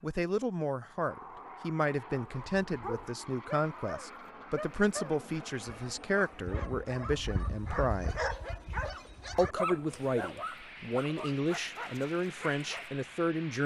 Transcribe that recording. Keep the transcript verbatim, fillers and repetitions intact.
With a little more heart, he might have been contented with this new conquest, but the principal features of his character were ambition and pride. All covered with writing, one in English, another in French, and a third in German.